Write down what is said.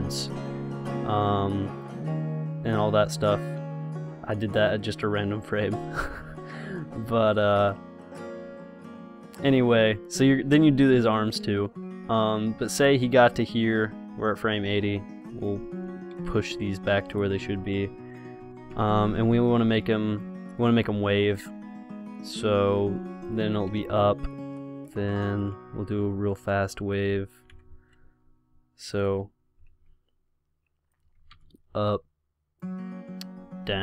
and all that stuff. I did that at just a random frame. But anyway, so then you do his arms too. But say he got to here, we're at frame 80. We'll push these back to where they should be, and we want to make him wave. So then it'll be up. Then we'll do a real fast wave. So up,